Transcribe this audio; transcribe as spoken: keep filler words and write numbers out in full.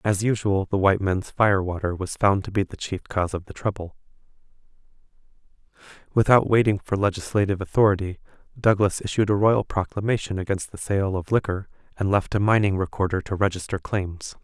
As usual, the white men's firewater was found to be the chief cause of the trouble. Without waiting for legislative authority, Douglas issued a royal proclamation against the sale of liquor and left a mining recorder to register claims.